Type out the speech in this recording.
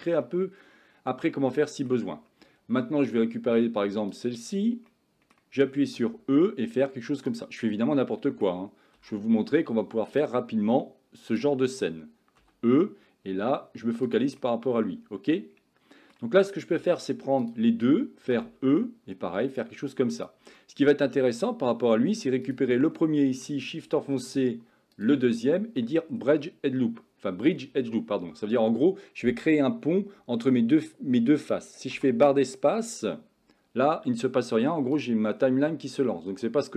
expliquerai un peu après comment faire si besoin. Maintenant, je vais récupérer par exemple celle-ci. J'appuie sur E et faire quelque chose comme ça. Je fais évidemment n'importe quoi, hein. Je vais vous montrer qu'on va pouvoir faire rapidement ce genre de scène. E, et là, je me focalise par rapport à lui. Ok? Donc là, ce que je peux faire, c'est prendre les deux, faire E, et pareil, faire quelque chose comme ça. Ce qui va être intéressant par rapport à lui, c'est récupérer le premier ici, Shift enfoncé, le deuxième, et dire Bridge Edge Loop. Enfin, Bridge Edge Loop, pardon. Ça veut dire, en gros, je vais créer un pont entre mes deux faces. Si je fais barre d'espace, là, il ne se passe rien. En gros, j'ai ma timeline qui se lance. Donc, c'est pas ce que